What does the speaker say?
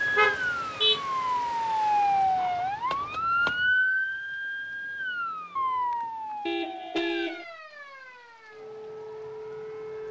(no speech)